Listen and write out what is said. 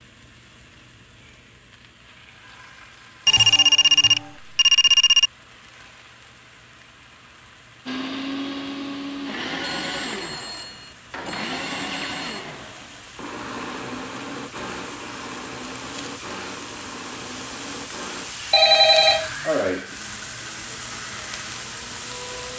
All right.